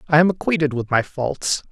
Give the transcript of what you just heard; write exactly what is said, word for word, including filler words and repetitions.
I am acquainted with my faults.